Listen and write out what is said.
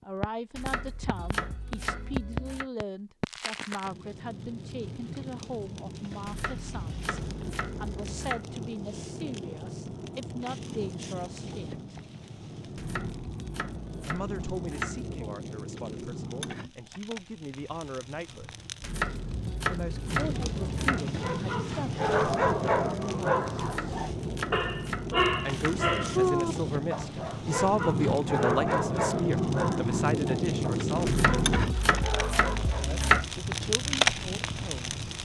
Arriving at the town, he speedily learned that Margaret had been taken to the home of Martha Sands and was said to be in a serious, if not dangerous, state. My mother told me to seek King Arthur, responded Percival, and he will give me the honor of knighthood. The most cordial proceedings had and Ghost, as in a silver mist, he saw above the altar the likeness of a spear, and beside it a dish or a salver.